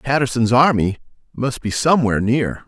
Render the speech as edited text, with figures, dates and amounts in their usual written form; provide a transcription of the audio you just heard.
Patterson's army must be somewhere near.